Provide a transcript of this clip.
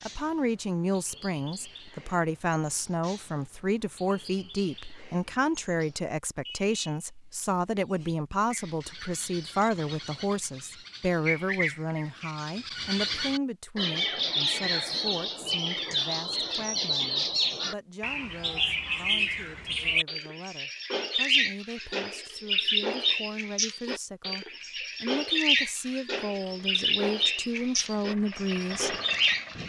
Upon reaching Mule Springs, the party found the snow from 3 to 4 feet deep, and contrary to expectations, saw that it would be impossible to proceed farther with the horses. Bear River was running high, and the plain between it and Sutter's Fort seemed a vast quagmire. But John Rhodes volunteered to deliver the letter. Presently they passed through a field of corn ready for the sickle, and looking like a sea of gold as it waved to and fro in the breeze.